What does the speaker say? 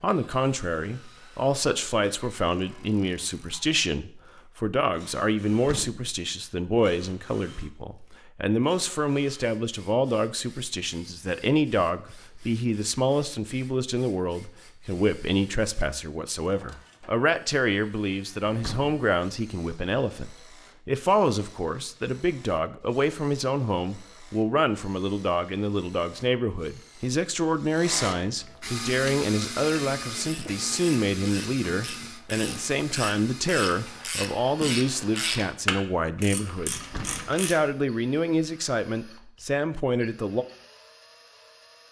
On the contrary, all such flights were founded in mere superstition, for dogs are even more superstitious than boys and colored people. And the most firmly established of all dog superstitions is that any dog, be he the smallest and feeblest in the world, can whip any trespasser whatsoever. A rat terrier believes that on his home grounds he can whip an elephant. It follows, of course, that a big dog, away from his own home, will run from a little dog in the little dog's neighborhood. His extraordinary size, his daring, and his utter lack of sympathy soon made him the leader, and at the same time the terror, of all the loose-lived cats in a wide neighborhood. Undoubtedly renewing his excitement, Sam pointed at the